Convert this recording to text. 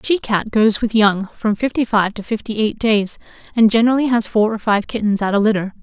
GCAT goes with young from 55 to 58 days and generally has 4 or 5 kittens at a litter.